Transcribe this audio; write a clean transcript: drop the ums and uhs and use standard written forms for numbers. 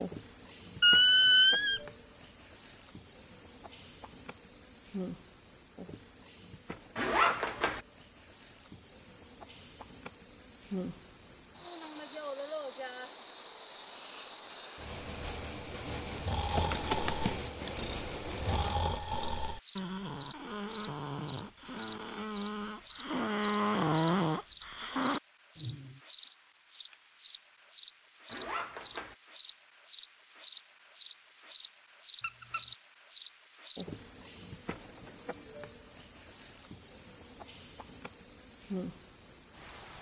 (no speech)